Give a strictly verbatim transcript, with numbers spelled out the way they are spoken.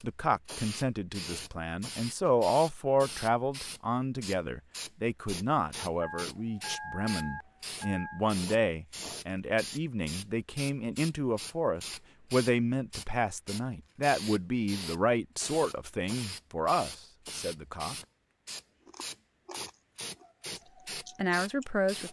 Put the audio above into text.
The cock consented to this plan, and so all four travelled on together. They could not, however, reach Bremen in one day, and at evening they came in into a forest where they meant to pass the night. "That would be the right sort of thing for us," said the cock. An hour's repose was